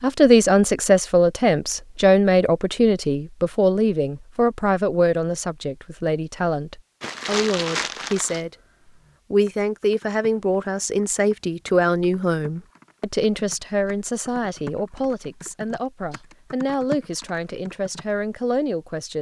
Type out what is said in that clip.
After these unsuccessful attempts, Joan made opportunity, before leaving, for a private word on the subject with Lady Tallant. "O Lord," he said, "we thank thee for having brought us in safety to our new home." To interest her in society or politics and the opera, and now Luke is trying to interest her in colonial questions.